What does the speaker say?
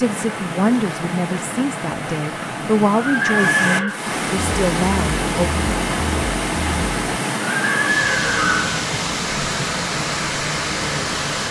as if wonders would never cease that day, for while rejoicing was still loud over it.